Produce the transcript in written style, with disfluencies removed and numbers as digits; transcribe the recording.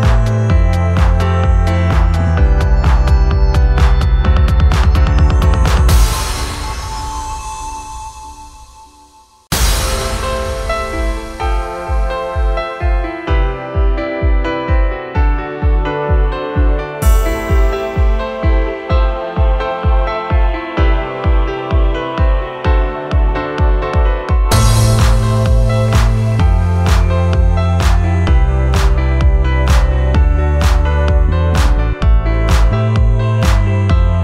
(no speech)